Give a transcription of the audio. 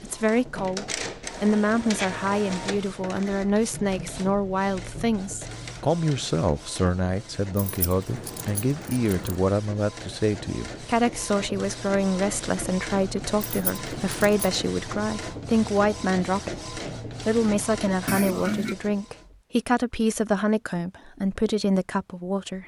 It's very cold, and the mountains are high and beautiful, and there are no snakes nor wild things. Calm yourself, Sir Knight, said Don Quixote, and give ear to what I'm about to say to you. Carax saw she was growing restless and tried to talk to her, afraid that she would cry. Think White Man drop it. Little Missa can have honey water to drink. He cut a piece of the honeycomb and put it in the cup of water.